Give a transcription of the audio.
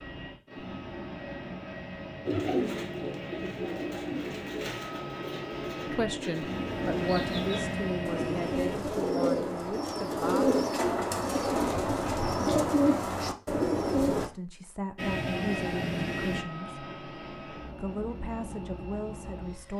Question: but what this tool was headed toward which the path? And she sat back easily in the cushions. The little passage of Will's had restored